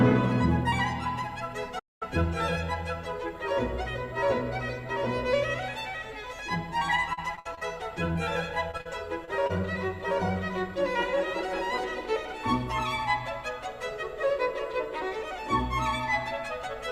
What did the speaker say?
(no speech)